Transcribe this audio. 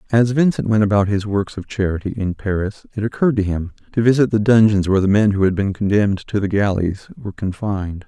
As Vincent went about his works of charity in Paris, it occurred to him to visit the dungeons where the men who had been condemned to the galleys were confined.